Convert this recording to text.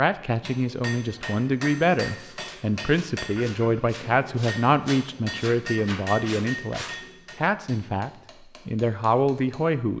Rat catching is only just 1 degree better, and principally enjoyed by cats who have not reached maturity in body and intellect. Cats, in fact, in their howldehoyhood,